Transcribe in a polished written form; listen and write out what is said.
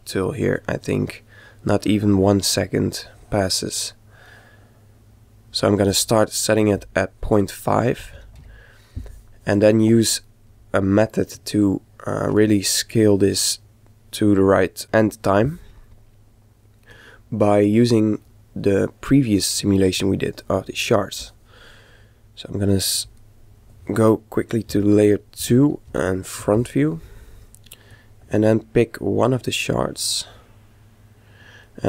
till here. I think not even 1 second passes. So I'm gonna start setting it at 0.5 and then use a method to really scale this to the right end time by using the previous simulation we did of the shards. So I'm gonna go quickly to layer 2 and front view, and then pick one of the shards, and